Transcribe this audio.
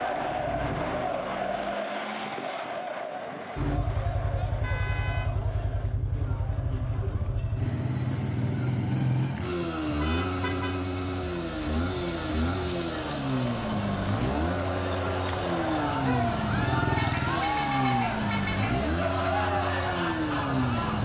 (no speech)